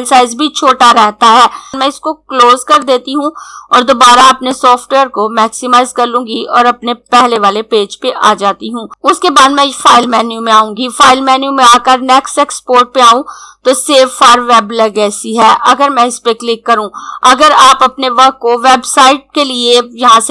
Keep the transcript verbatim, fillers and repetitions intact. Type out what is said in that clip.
Size भी छोटा रहता है। मैं इसको क्लोज कर देती हूँ और दोबारा अपने सॉफ्टवेयर को मैक्सिमाइज कर लूंगी और अपने पहले वाले पेज पे आ जाती हूँ। उसके बाद मैं फाइल मेन्यू में आऊंगी। फाइल मेन्यू में आकर नेक्स्ट एक्सपोर्ट पे आऊं तो सेव फॉर वेब लेगेसी है, अगर मैं इस पे क्लिक करूं। अगर आप अपने वर्क को वेबसाइट के लिए यहाँ से